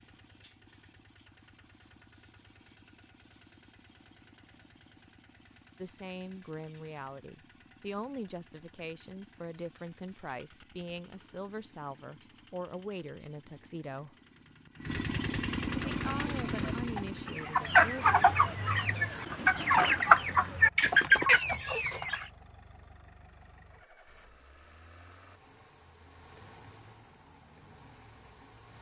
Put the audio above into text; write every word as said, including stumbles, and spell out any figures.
The same grim reality, the only justification for a difference in price being a silver salver or a waiter in a tuxedo. The eye of an uninitiated observer.